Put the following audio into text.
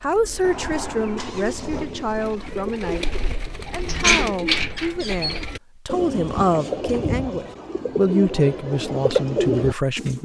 How Sir Tristram rescued a child from a knight, and how Guinevere told him of King Anguish. Will you take Miss Lawson to the refreshment